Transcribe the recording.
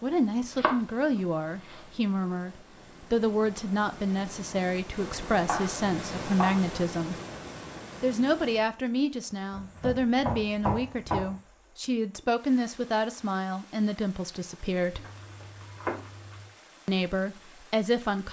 "What a nice-looking girl you are," he murmured, though the words had not been necessary to express his sense of her magnetism. "There's nobody after me just now, though there med be in a week or two." She had spoken this without a smile, and the dimples disappeared.